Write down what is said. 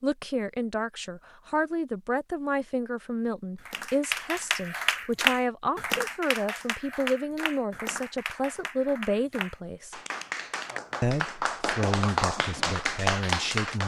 Look here, in Darkshire, hardly the breadth of my finger from Milton, is Heston, which I have often heard of from people living in the north as such a pleasant little bathing place. Ed, throwing back his wet hair and shaking